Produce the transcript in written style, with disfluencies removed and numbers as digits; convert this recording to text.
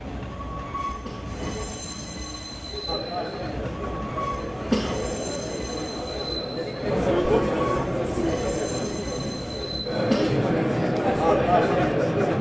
(no speech)